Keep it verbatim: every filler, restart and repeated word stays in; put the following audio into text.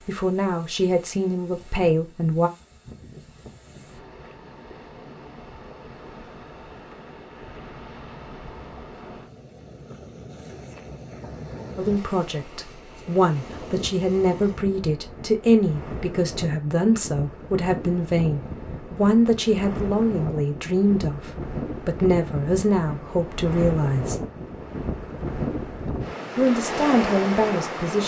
Before now she had seen him look pale and white. Project, one that she had never breathed to any, because to have done so would have been vain, one that she had longingly dreamed of, but never as now hoped to realize. You understand her embarrassed position.